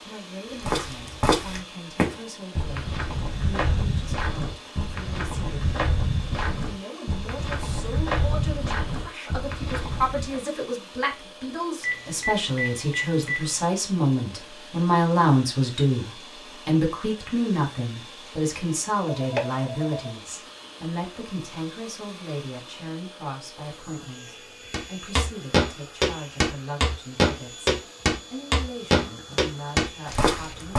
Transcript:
As if it was black beetles? Especially as he chose the precise moment when my allowance was due, and bequeathed me nothing but his consolidated liabilities, and met the cantankerous old lady at Charing Cross by appointment, and proceeded to take charge of her luggage and tickets, in relation of the large fat cotton